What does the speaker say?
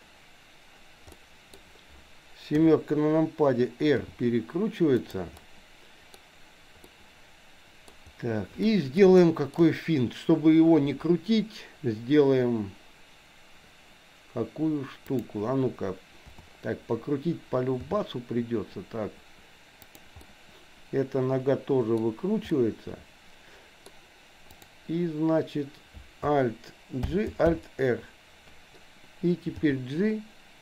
Семерка на нампаде R перекручивается. Так, и сделаем какой финт. Чтобы его не крутить, сделаем какую штуку. А ну-ка. Так, покрутить по любасу придется. Так. Эта нога тоже выкручивается. И значит Alt G, Alt R. И теперь G